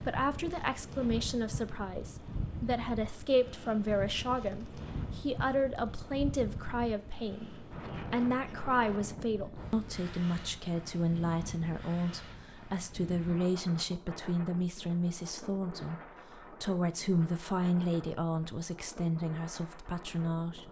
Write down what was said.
But after the exclamation of surprise that had escaped from Vereshchagin, he uttered a plaintive cry of pain, and that cry was fatal. Not taken much care to enlighten her aunt as to the relationship between the Mr. and Mrs. Thornton, towards whom the fine lady aunt was extending her soft patronage.